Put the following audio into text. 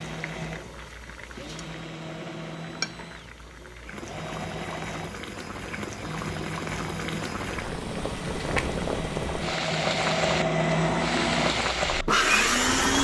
(no speech)